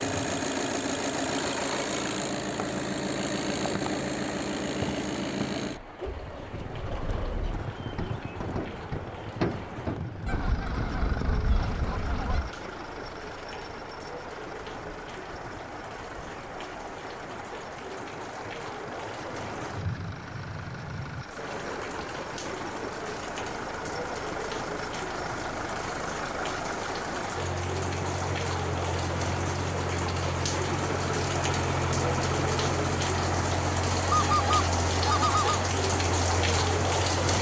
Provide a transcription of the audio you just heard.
(no speech)